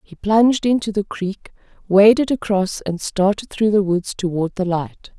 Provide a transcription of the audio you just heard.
He plunged into the creek, waded across, and started through the woods toward the light.